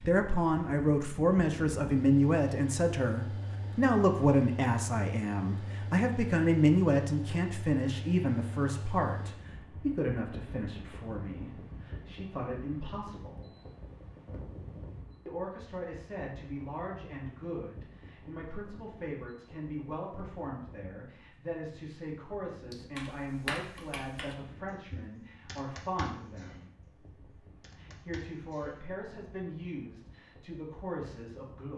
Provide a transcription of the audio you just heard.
Thereupon I wrote 4 measures of a minuet and said to her, "Now look what an ass I am. I have begun a minuet and can't finish even the first part. Be good enough to finish it for me." She thought it impossible. The orchestra is said to be large and good, and my principal favorites can be well performed there, that is to say choruses, and I am right glad that the Frenchmen are fond of them. Heretofore, Paris has been used to the choruses of good.